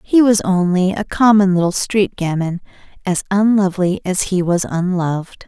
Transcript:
He was only a common little street gamin, as unlovely as he was unloved.